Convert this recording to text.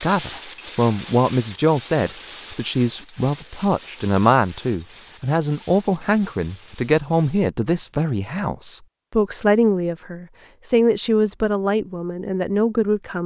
gather from what Mrs. Joel said that she's rather touched in her mind, too, and has an awful hankering to get home here to this very house. Spoke slightingly of her, saying that she was but a light woman and that no good would come